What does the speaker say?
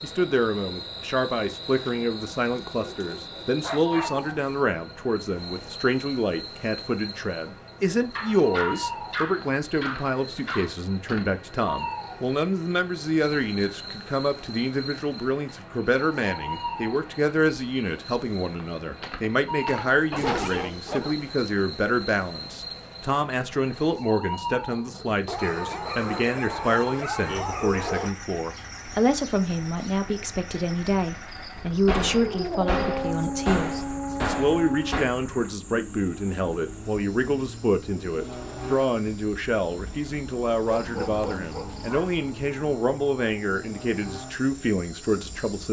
He stood there a moment, sharp eyes flickering over the silent clusters, then slowly sauntered down the ramp towards them with strangely light, cat-footed tread. "Isn't yours?" Herbert glanced over the pile of suitcases and turned back to Tom. While none of the members of the other units could come up to the individual brilliance of Corbett or Manning, they worked together as a unit, helping one another. They might make a higher unit rating simply because they were better balanced. Tom, Astro, and Philip Morgan stepped onto the slide stairs and began their spiraling ascent to the 42nd floor. A letter from him might now be expected any day, and he would assuredly follow quickly on its heels. He slowly reached down towards his right boot and held it, while he wriggled his foot into it, drawn into a shell, refusing to allow Roger to bother him, and only an occasional rumble of anger indicated his true feelings towards the troublesome